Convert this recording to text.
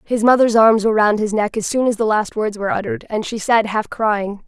His mother's arms were round his neck as soon as the last words were uttered, and she said, half crying,